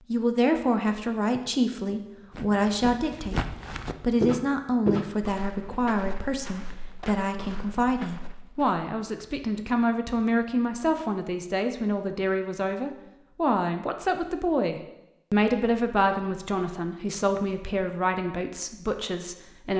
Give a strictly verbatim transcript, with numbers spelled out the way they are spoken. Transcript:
You will therefore have to write chiefly what I shall dictate, but it is not only for that I require a person that I can confide in. Why, I was expecting to come over to America myself one of these days when all the dairy was over. Why, what's up with the boy? I made a bit of a bargain with Jonathan, who sold me a pair of riding boots, butcher's, and